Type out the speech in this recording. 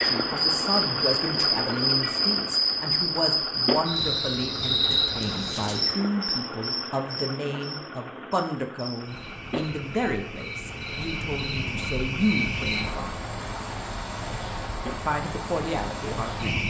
was a son who has been traveling in the States and who was wonderfully entertained by two people of the name of Bundercombe in the very place you told me to say you came from. In spite of the cordiality of our greeting,